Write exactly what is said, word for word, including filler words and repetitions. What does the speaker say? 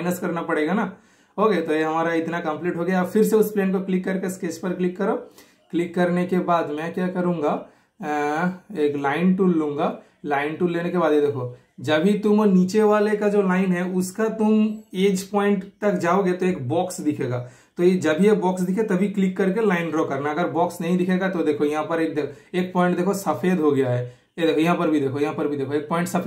Minus करना पड़ेगा ना। ओके, तो ये हमारा इतना कंप्लीट हो गया। फिर से उस प्लेन को क्लिक करके स्केच पर क्लिक करो। क्लिक करने के बाद मैं क्या करूंगा, एक लाइन टूल लूंगा। लाइन टूल लेने के बाद ये देखो, जब भी तुम नीचे वाले का जो लाइन है उसका तुम एज पॉइंट तक जाओगे तो एक बॉक्स दिखेगा। तो ये जब ये बॉक्स दिखे तभी क्लिक करके लाइन ड्रॉ करना। अगर बॉक्स नहीं दिखेगा तो देखो यहाँ पर एक एक पॉइंट देखो सफेद हो गया है। ये देखो यहाँ पर भी देखो, यहाँ पर भी देखो एक पॉइंट सफेद